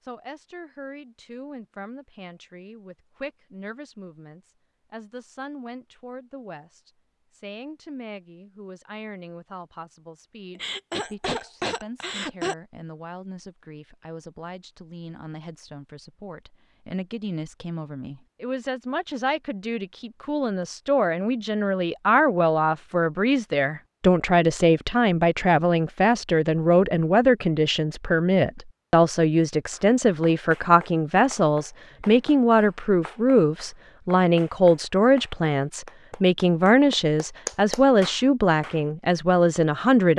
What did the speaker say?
So Esther hurried to and from the pantry with quick, nervous movements as the sun went toward the west, saying to Maggie, who was ironing with all possible speed, "Betwixt suspense and terror and the wildness of grief, I was obliged to lean on the headstone for support, and a giddiness came over me. It was as much as I could do to keep cool in the store, and we generally are well off for a breeze there. Don't try to save time by traveling faster than road and weather conditions permit. Also used extensively for caulking vessels, making waterproof roofs, lining cold storage plants, making varnishes, as well as shoe blacking, as well as in 100